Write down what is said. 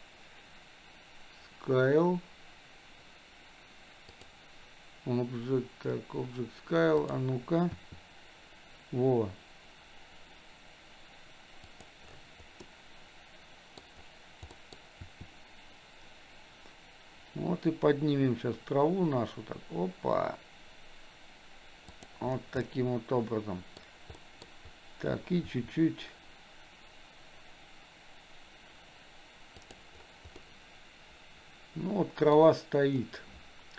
Scale. Object, так, Object Scale, а ну-ка. Во. Вот и поднимем сейчас траву нашу. Так, опа. Вот таким вот образом. Так, и чуть-чуть. Ну вот трава стоит.